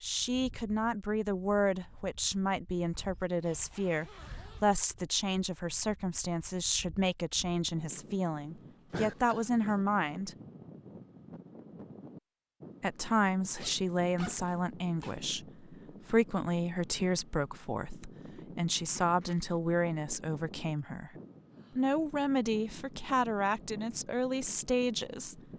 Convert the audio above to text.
She could not breathe a word which might be interpreted as fear, lest the change of her circumstances should make a change in his feeling. Yet that was in her mind. At times she lay in silent anguish. Frequently her tears broke forth, and she sobbed until weariness overcame her. No remedy for cataract in its early stages.